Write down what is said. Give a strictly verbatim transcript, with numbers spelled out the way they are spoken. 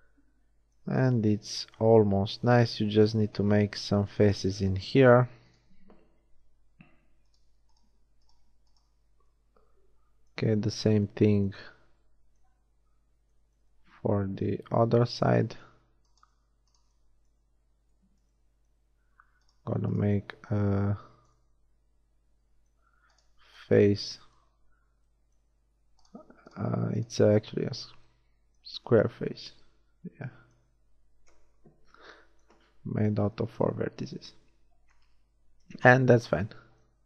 And it's almost nice. You just need to make some faces in here. Okay, the same thing for the other side. Gonna make a face. Uh, it's actually a square face. Yeah. Made out of four vertices. And that's fine.